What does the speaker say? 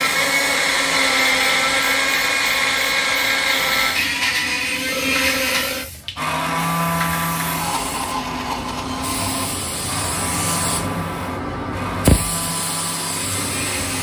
(no speech)